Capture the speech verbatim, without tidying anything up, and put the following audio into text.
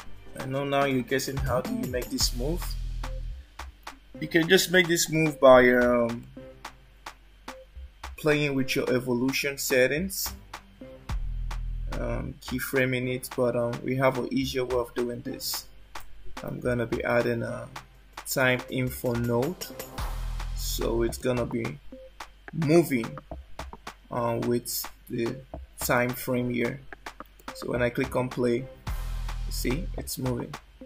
I know now you're guessing how do you make this move. You can just make this move by um, playing with your evolution settings, um, keyframing it, but um, we have an easier way of doing this. I'm gonna be adding a time info node, so it's gonna be moving uh, with the time frame here. So when I click on play, see, it's moving.